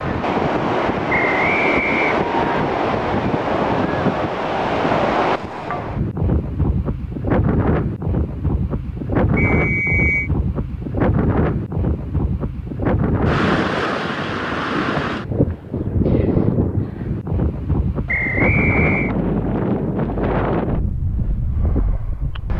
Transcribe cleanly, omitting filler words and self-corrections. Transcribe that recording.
(no speech)